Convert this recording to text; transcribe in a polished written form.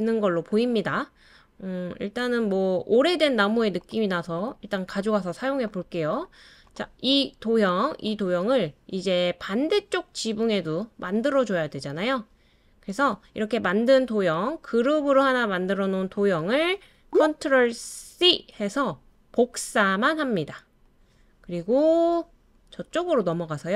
있는 걸로 보입니다. 일단은 뭐 오래된 나무의 느낌이 나서 일단 가져가서 사용해 볼게요. 자, 이 도형을 이제 반대쪽 지붕에도 만들어 줘야 되잖아요. 그래서 이렇게 만든 도형, 그룹으로 하나 만들어 놓은 도형을 컨트롤 C 해서 복사만 합니다. 그리고 저쪽으로 넘어가서요.